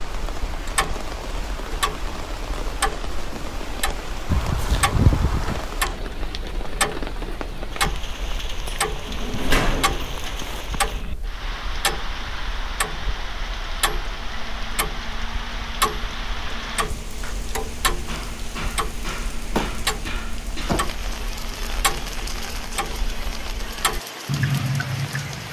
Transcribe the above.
(no speech)